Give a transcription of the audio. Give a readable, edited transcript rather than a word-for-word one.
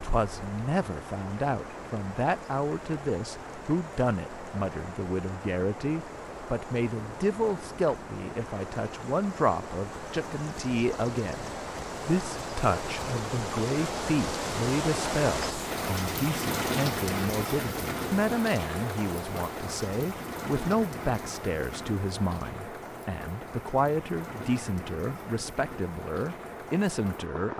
'Twas never found out from that hour to this who done it, muttered the widow Garrity, but may the divil skelp me if I touch one drop of chicken tea again. This touch of the grey feet laid a spell on decent cankering morbidity. Met a man, he was wont to say, with no backstairs to his mind, and the quieter, decenter, respectabler, innocenter